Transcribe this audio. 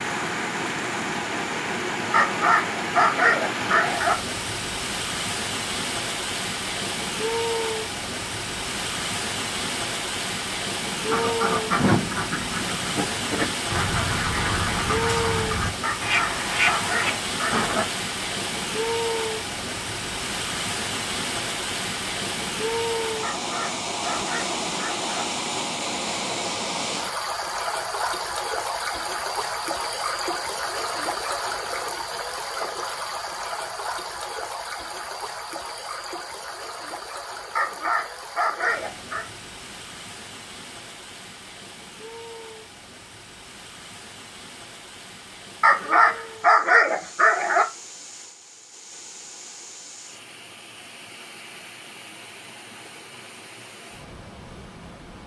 (no speech)